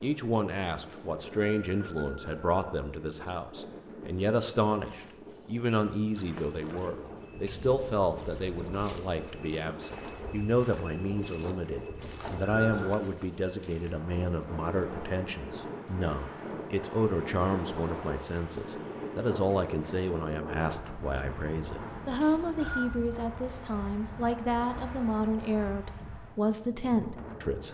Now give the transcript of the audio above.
Each one asked what strange influence had brought them to this house, and yet astonished, even uneasy though they were, they still felt that they would not like to be absent. "You know that my means are limited, and that I am what would be designated a man of moderate pretensions. No, its odor charms one of my senses. That is all I can say when I am asked why I praise it." The home of the Hebrews at this time, like that of the modern Arabs, was the tent.